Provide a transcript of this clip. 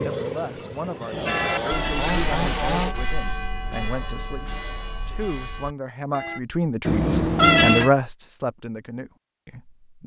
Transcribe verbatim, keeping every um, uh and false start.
Nevertheless, one of our dogs closed his sleeping closet within, and went to sleep. Two swung their hammocks between the trees, and the rest slept in the canoe.